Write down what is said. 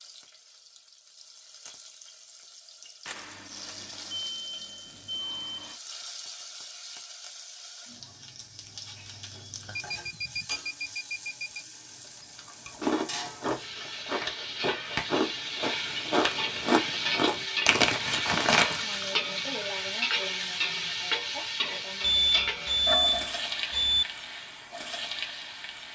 (no speech)